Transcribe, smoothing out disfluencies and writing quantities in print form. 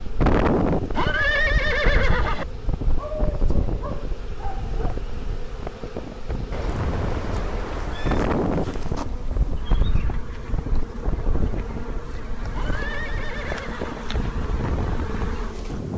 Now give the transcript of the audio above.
(no speech)